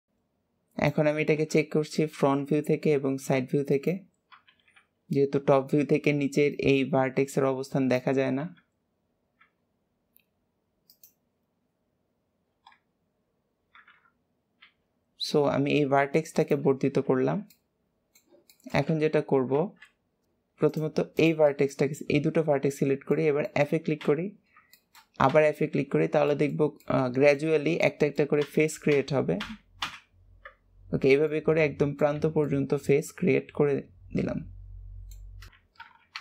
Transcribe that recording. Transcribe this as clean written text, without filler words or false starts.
এখন আমি এটাকে চেক করছি ফ্রন্ট ভিউ থেকে এবং সাইড ভিউ থেকে। যেহেতু টপ ভিউ থেকে নিচের এই ভার্টেক্সের অবস্থান দেখা যায় না, সো আমি এই ভার্টেক্সটাকে বর্ধিত করলাম। এখন যেটা করব, প্রথমত এই ভার্টেক্সটাকে, এই দুটো ভার্টেক্স সিলেক্ট করি, এবার এফে ক্লিক করি, আবার এফে ক্লিক করি, তাহলে দেখব গ্র্যাজুয়ালি একটা একটা করে ফেস ক্রিয়েট হবে। ওকে, এইভাবে করে একদম প্রান্ত পর্যন্ত ফেস ক্রিয়েট করে দিলাম।